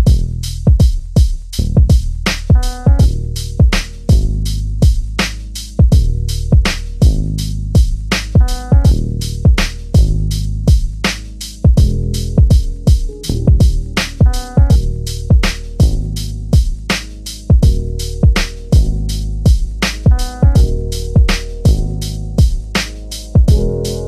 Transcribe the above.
(no speech)